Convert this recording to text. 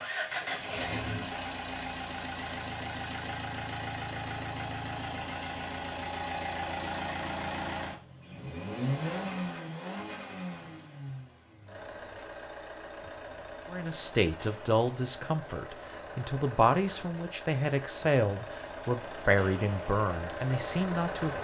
Were in a state of dull discomfort until the bodies from which they had exhaled were buried and burned, and they seemed not to have